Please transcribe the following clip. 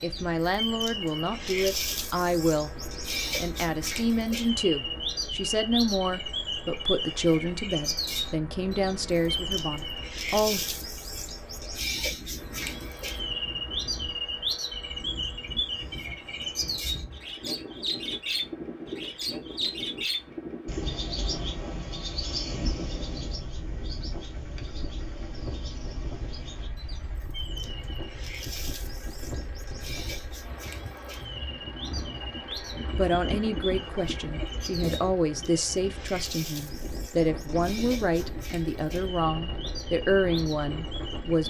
If my landlord will not do it, I will. And add a steam engine too. She said no more, but put the children to bed, then came downstairs with her bonnet. Oh. But on any great question, she had always this safe trust in him, that if one were right and the other wrong, the erring one was